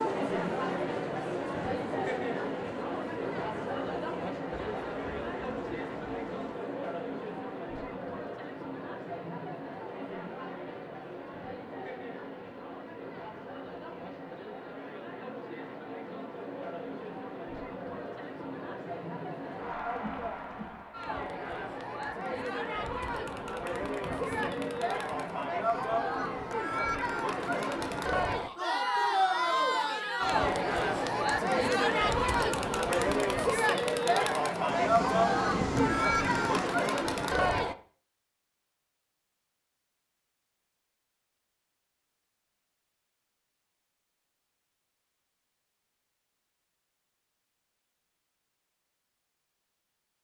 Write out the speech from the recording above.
(no speech)